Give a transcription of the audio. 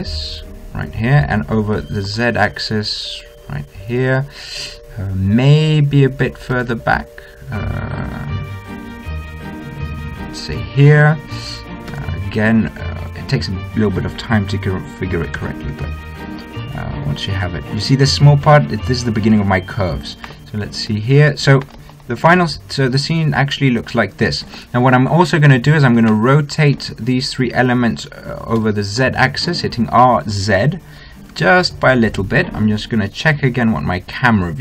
right here, and over the z-axis right here, maybe a bit further back, let's say here. Again, it takes a little bit of time to configure it correctly, but once you have it, you see this small part, this is the beginning of my curves. So let's see here. So the scene actually looks like this. Now what I'm also going to do is I'm going to rotate these three elements over the z-axis, hitting RZ just by a little bit. I'm just going to check again what my camera view